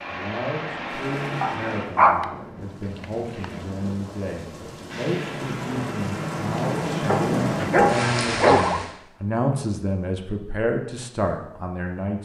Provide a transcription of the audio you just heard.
With the halting during the play. Announces them as prepared to start on their night